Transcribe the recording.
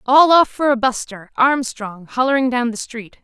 All off for a buster, Armstrong hollering down the street.